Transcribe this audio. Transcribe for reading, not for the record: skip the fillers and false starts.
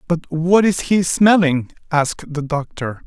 "But what is he smelling?" asked the doctor.